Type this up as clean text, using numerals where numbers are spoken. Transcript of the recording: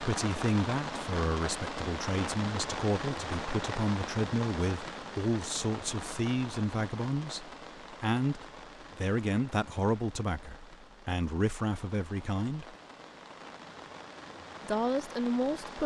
Pretty thing that for a respectable tradesman, Mr. Caudle, to be put upon the treadmill with all sorts of thieves and vagabonds. And, there again, that horrible tobacco, and riffraff of every kind. Dullest and most